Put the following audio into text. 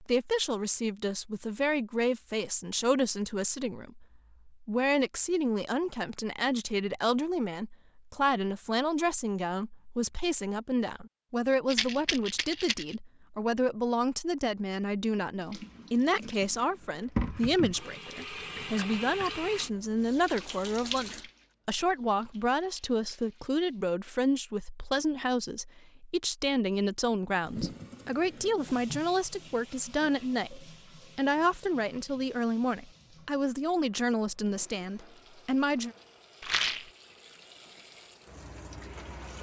The official received us with a very grave face and showed us into a sitting room, where an exceedingly unkempt and agitated elderly man, clad in a flannel dressing gown, was pacing up and down. Whether it was the weapon which did the deed, or whether it belonged to the dead man, I do not know. In that case, our friend, the image breaker, has begun operations in another quarter of London. A short walk brought us to a secluded road fringed with pleasant houses, each standing in its own grounds. A great deal of my journalistic work is done at night, and I often write until the early morning. I was the only journalist in the stand, and my